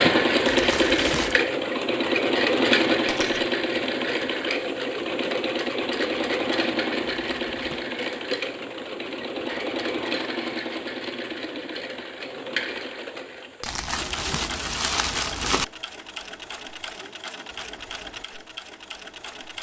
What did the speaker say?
(no speech)